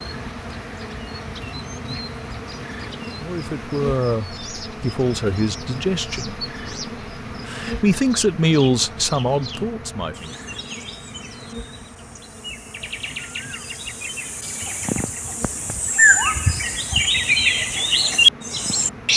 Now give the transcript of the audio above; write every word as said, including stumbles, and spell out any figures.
Or if it were, if also his digestion. Methinks at meals some odd thoughts might be.